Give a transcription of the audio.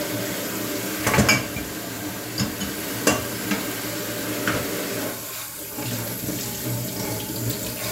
(no speech)